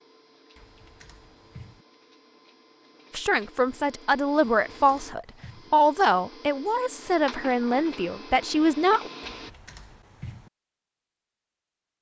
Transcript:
shrink from such a deliberate falsehood, although it was said of her in Lenfield that she was not